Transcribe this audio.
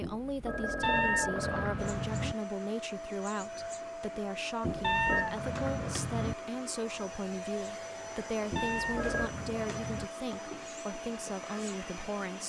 Only that these tendencies are of an objectionable nature throughout, that they are shocking from an ethical, aesthetic, and social point of view, that they are things one does not dare even to think, or thinks of only with abhorrence.